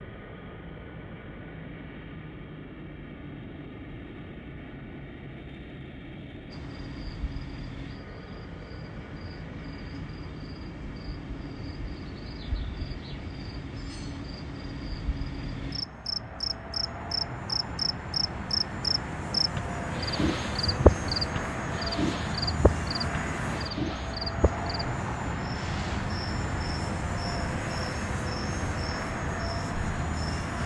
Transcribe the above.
(no speech)